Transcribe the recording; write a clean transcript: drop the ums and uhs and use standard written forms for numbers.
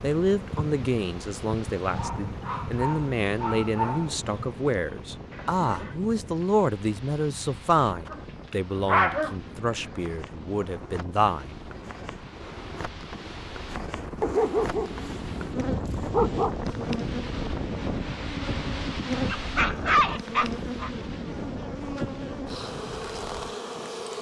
They lived on the gains as long as they lasted, and then the man laid in a new stock of wares. "Ah, who is the lord of these meadows so fine? They belong to King Thrushbeard, who would have been thine."